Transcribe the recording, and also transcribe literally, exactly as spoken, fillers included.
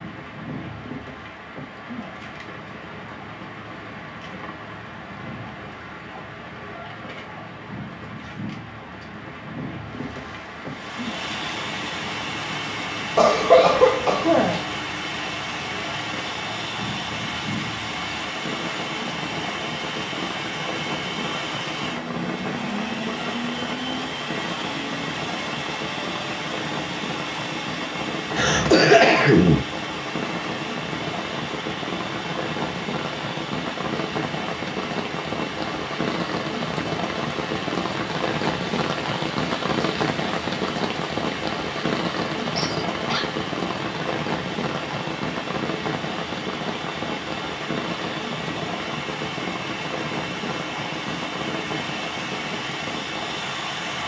(no speech)